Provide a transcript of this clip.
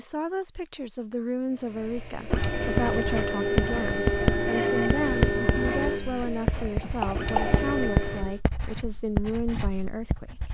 I saw those pictures of the ruins of Arica, about which I talked with Jan, and from them you can guess well enough for yourself what a town looks like which has been ruined by an earthquake.